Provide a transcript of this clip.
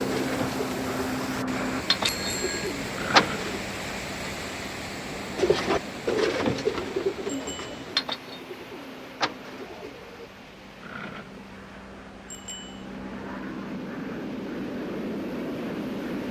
(no speech)